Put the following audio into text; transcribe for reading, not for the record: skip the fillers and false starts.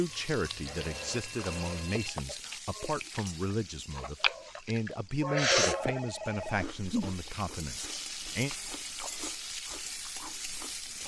charity that existed among Masons apart from religious motive, and appealing to the famous benefactions on the continent. And